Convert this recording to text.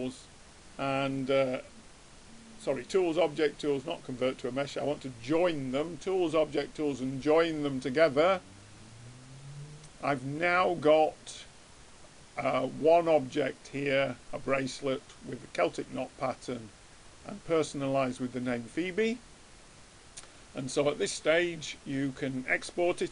and tools, object tools, not convert to a mesh. I want to join them, tools, object tools, and join them together. I've now got one object here, a bracelet with the Celtic knot pattern and personalised with the name Phoebe. And so at this stage you can export it